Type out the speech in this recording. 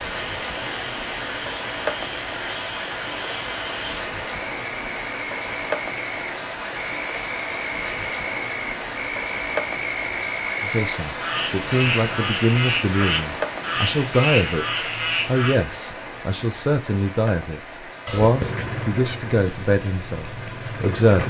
It seemed like the beginning of delirium. I shall die of it. Oh yes, I shall certainly die of it. Roy, he wished to go to bed himself, observing